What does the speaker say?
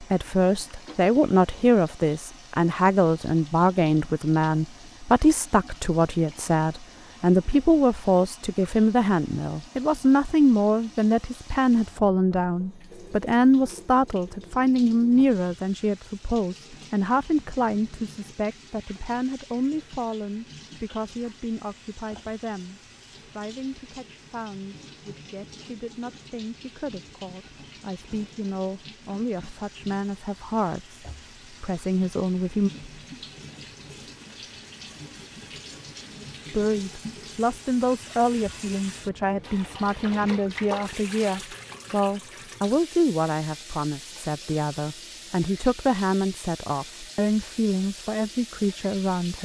At first they would not hear of this, and haggled and bargained with the man, but he stuck to what he had said, and the people were forced to give him the handmill. It was nothing more than that his pen had fallen down, but Anne was startled at finding him nearer than she had supposed, and half inclined to suspect that the pen had only fallen because he had been occupied by them, striving to catch sounds which yet she did not think he could have caught. I speak, you know, only of such men as have hearts, pressing his own with him. Buried, lost in those earlier feelings which I had been smarting under year after year. Well, I will do what I have promised, said the other, and he took the ham and set off, carrying feelings for every creature around him.